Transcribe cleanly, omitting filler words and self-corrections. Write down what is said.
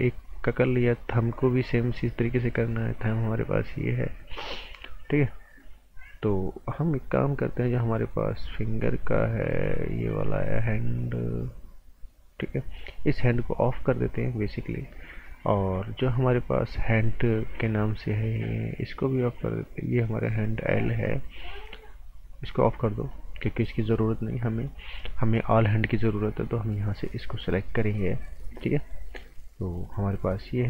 एक का कर लिया, थंब को भी सेम इसी तरीके से करना है। थंब हमारे पास ये है, ठीक है। तो हम एक काम करते हैं, जो हमारे पास फिंगर का है ये वाला है हैंड, ठीक है, इस हैंड को ऑफ कर देते हैं बेसिकली। और जो हमारे पास हैंड के नाम से है ये, इसको भी ऑफ कर देते हैं। ये हमारा हैंड एल है, इसको ऑफ कर दो क्योंकि इसकी ज़रूरत नहीं, हमें ऑल हैंड की ज़रूरत है। तो हम यहाँ से इसको सेलेक्ट करेंगे, ठीक है। तो हमारे पास ये